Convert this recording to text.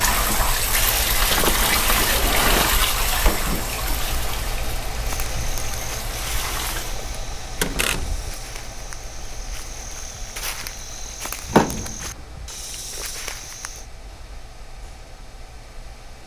(no speech)